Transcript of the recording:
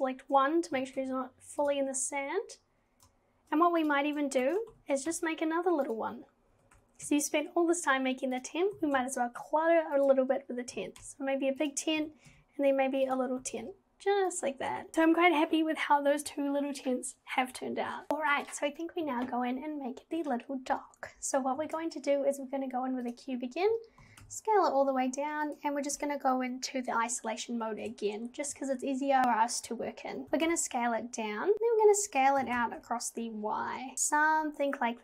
select one to make sure he's not fully in the sand. And what we might even do is just make another little one. So you spent all this time making the tent, we might as well clutter a little bit with the tent. So maybe a big tent and then maybe a little tent, just like that. So I'm quite happy with how those two little tents have turned out. Alright, so I think we now go in and make the little dog. So what we're going to do is we're going to go in with a cube again, scale it all the way down, and we're just going to go into the isolation mode again, just because it's easier for us to work in. We're going to scale it down, then we're going to scale it out across the Y, something like